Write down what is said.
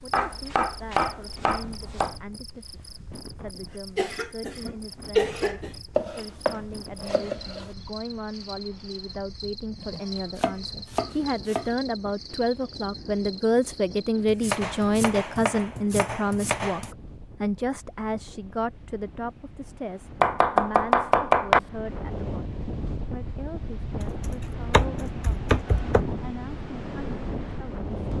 "What do you think of that for a film that is antithesis?" said the German, searching in his friend's face for responding admiration, but going on volubly without waiting for any other answer. He had returned about 12 o'clock when the girls were getting ready to join their cousin in their promised walk, and just as she got to the top of the stairs, a man's foot was heard at the bottom. But Elfie's guest was all over and asked him kindly to cover his